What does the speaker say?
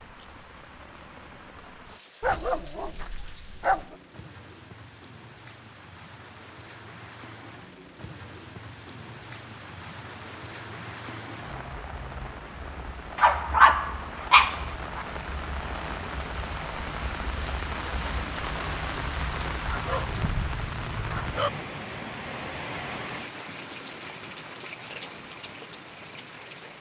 (no speech)